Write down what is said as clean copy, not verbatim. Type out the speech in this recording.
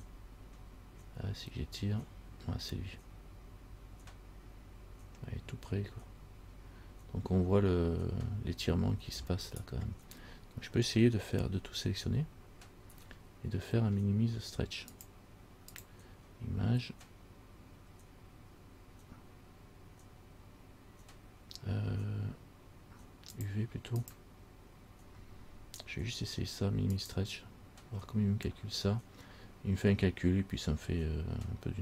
Ah, si j'étire, ah, c'est lui. Il est tout près quoi. Donc on voit l'étirement qui se passe là quand même. Donc, je peux essayer de tout sélectionner et de faire un minimise stretch. Image. UV plutôt. Je vais juste essayer ça, minimise stretch. Voir comment il me calcule ça. Il me fait un calcul et puis ça me fait un peu du